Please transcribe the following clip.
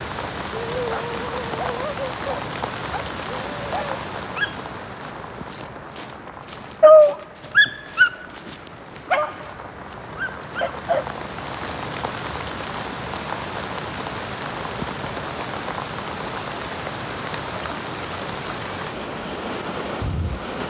(no speech)